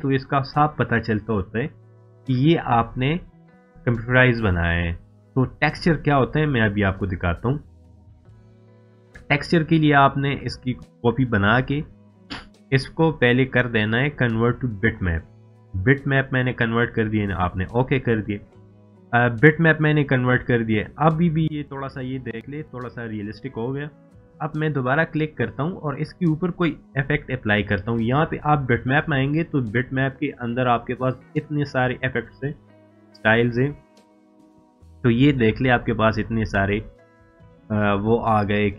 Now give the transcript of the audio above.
तो इसका साफ पता चलता होता है कि ये आपने कंप्यूटराइज बनाया है। तो टेक्सचर क्या होता है मैं अभी आपको दिखाता हूँ। टेक्सचर के लिए आपने इसकी कॉपी बना के इसको पहले कर देना है कन्वर्ट टू बिटमैप। बिटमैप मैंने कन्वर्ट कर दिए, आपने ओके कर दिए। बिटमैप मैंने कन्वर्ट कर दिया। अभी भी ये थोड़ा सा ये देख ले, थोड़ा सा रियलिस्टिक हो गया। अब मैं दोबारा क्लिक करता हूँ और इसके ऊपर कोई इफेक्ट अप्लाई करता हूँ। यहाँ पे आप बिटमैप में आएंगे तो बिटमैप के अंदर आपके पास इतने सारे इफेक्ट्स हैं, स्टाइल्स हैं। तो ये देख ले आपके पास इतने सारे वो आ गए